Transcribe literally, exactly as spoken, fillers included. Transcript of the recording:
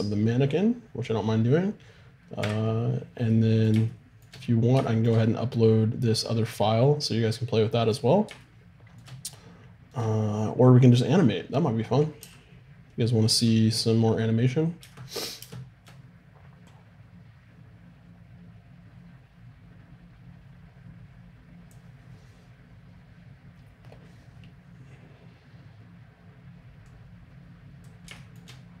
of the mannequin, which I don't mind doing. Uh, and then if you want, I can go ahead and upload this other file so you guys can play with that as well. Uh, or we can just animate. That might be fun. You guys want to see some more animation?